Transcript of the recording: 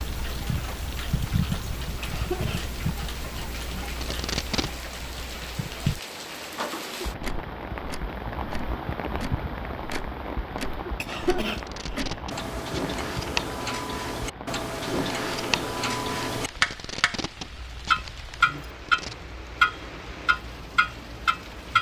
(no speech)